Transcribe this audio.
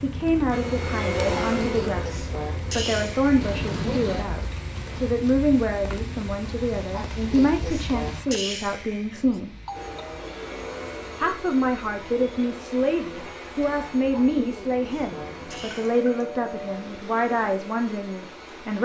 He came out of his hiding onto the grass, but there were thorn bushes to do it out, so that moving warily from one to the other, he might perchance see without being seen. Half of my heart biddeth me slay thee, who hast made me slay him. But the lady looked up at him with wide eyes wonderingly, and